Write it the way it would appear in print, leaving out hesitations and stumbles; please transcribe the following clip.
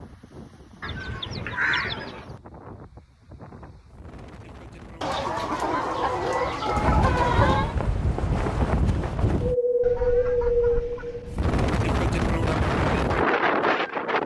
(no speech)